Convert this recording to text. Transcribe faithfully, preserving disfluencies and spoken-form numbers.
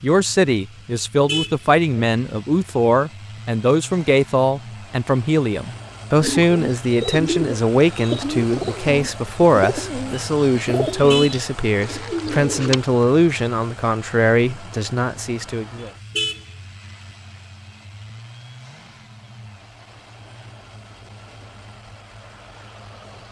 Your city is filled with the fighting men of Uthor, and those from Gaethal, and from Helium. So soon as the attention is awakened to the case before us, this illusion totally disappears. Transcendental illusion, on the contrary, does not cease to exist.